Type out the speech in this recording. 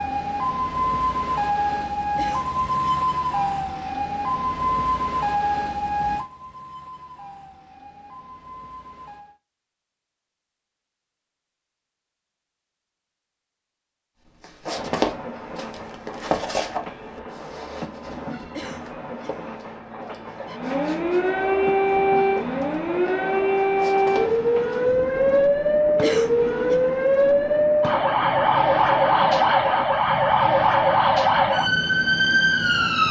(no speech)